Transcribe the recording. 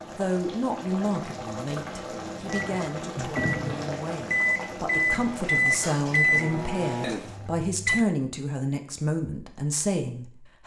Though not remarkably late, he began to talk her away. But the comfort of the sound was impaired by his turning to her the next moment and saying,